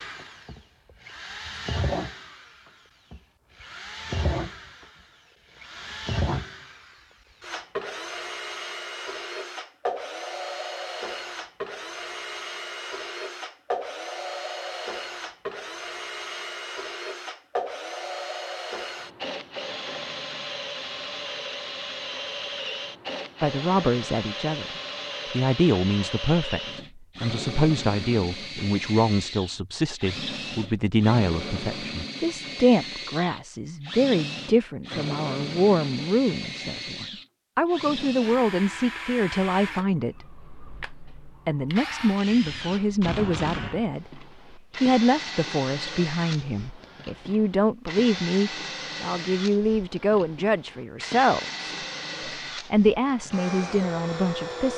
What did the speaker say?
By the robbers at each other. The ideal means the perfect, and a supposed ideal in which wrong still subsisted would be the denial of perfection. This damp grass is very different from our warm room, said one. I will go through the world and seek fear till I find it. And the next morning, before his mother was out of bed, he had left the forest behind him. If you don't believe me, I'll give you leave to go and judge for yourselves. And the ass made his dinner on a bunch of thistles.